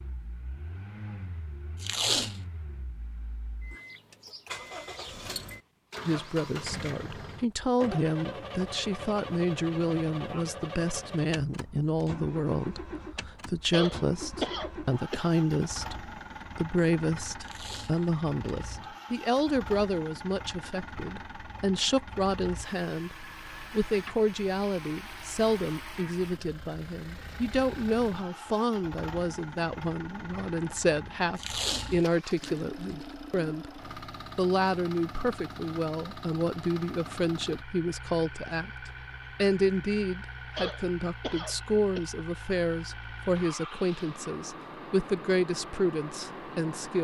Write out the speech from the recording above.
His brother Stark. He told him that she thought Major William was the best man in all the world, the gentlest and the kindest, the bravest and the humblest. The elder brother was much affected and shook Robin's hand with a cordiality seldom exhibited by him. "You don't know how fond I was of that one," Robin said, half inarticulately. "Friend." The latter knew perfectly well on what duty of friendship he was called to act, and indeed had conducted scores of affairs for his acquaintances with the greatest prudence and skill.